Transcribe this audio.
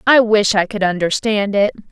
I wish I could understand it.